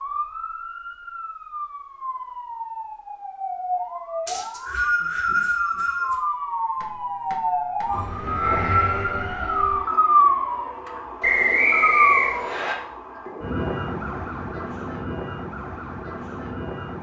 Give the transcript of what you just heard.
(no speech)